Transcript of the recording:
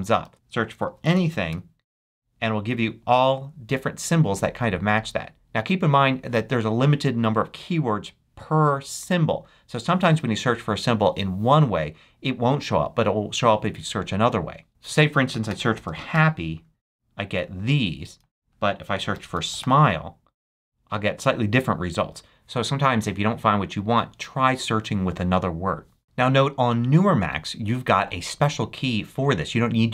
up. Search for anything and it will give you all different symbols that kind of match that. Now keep in mind that there's a limited number of keywords per symbol. So sometimes when you search for a symbol in one way it won't show up, but it will show up if you search another way. Say for instance I search for happy, I get these, but if I search for smile I'll get slightly different results. So sometimes if you don't find what you want, try searching with another word. Now note on newer Macs you've got a special key for this. You don't need